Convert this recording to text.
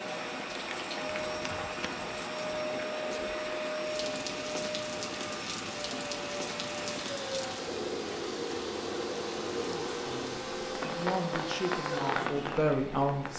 Love the chicken now for burying our